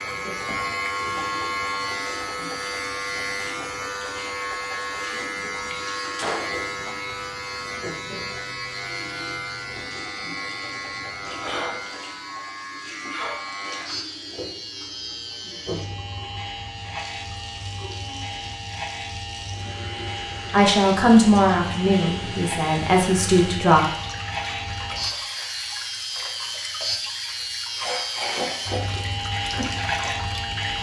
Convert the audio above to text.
I shall come tomorrow afternoon, he said, as he stooped to drop.